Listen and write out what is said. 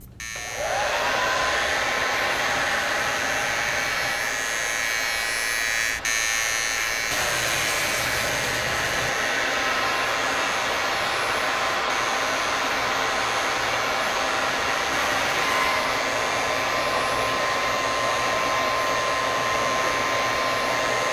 (no speech)